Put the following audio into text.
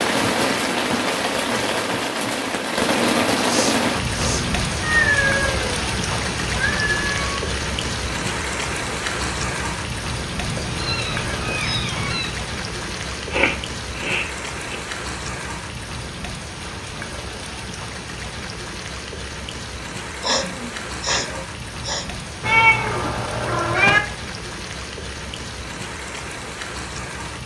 (no speech)